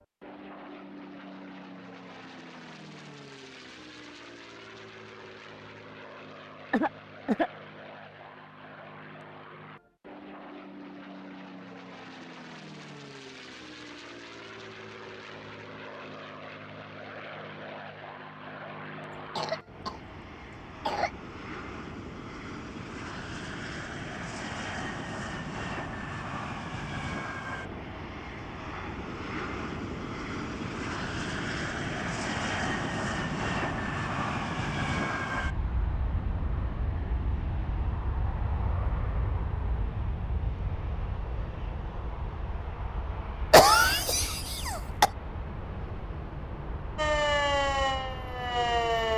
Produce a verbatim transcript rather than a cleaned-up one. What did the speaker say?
(no speech)